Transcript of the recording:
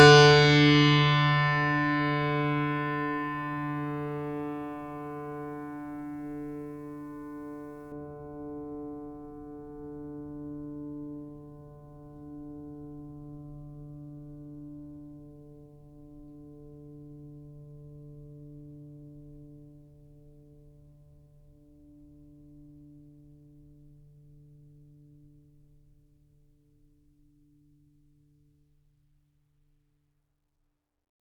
(no speech)